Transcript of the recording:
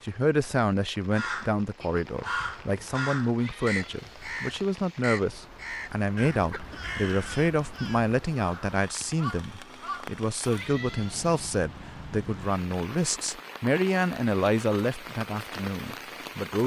She heard a sound as she went down the corridor, like someone moving furniture, but she was not nervous, and I made out they were afraid of my letting out that I had seen them. It was Sir Gilbert himself said they could run no risks. Marianne and Eliza left that afternoon, but